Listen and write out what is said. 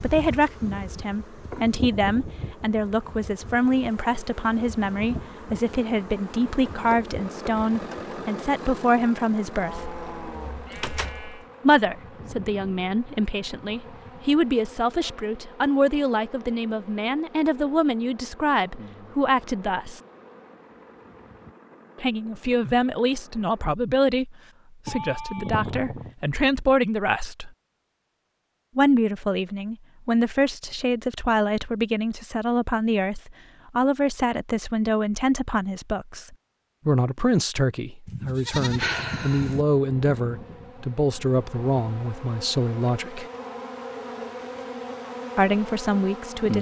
but they had recognized him, and he them, and their look was as firmly impressed upon his memory as if it had been deeply carved in stone and set before him from his birth. "Mother," said the young man, impatiently, "he would be a selfish brute, unworthy alike of the name of man and of the woman you describe, who acted thus." "Hanging a few of them, at least, in all probability," suggested the doctor, "and transporting the rest." One beautiful evening, when the first shades of twilight were beginning to settle upon the earth, Oliver sat at this window intent upon his books. "You are not a prince, Turkey," I returned, in the low endeavor to bolster up the wrong with my silly logic. Parting for some weeks to a